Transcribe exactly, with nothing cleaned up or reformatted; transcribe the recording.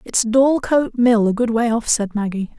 "It's Dorlcote Mill, a good way off," said Maggie.